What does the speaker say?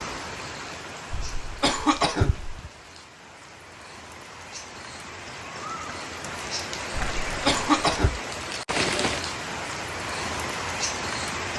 (no speech)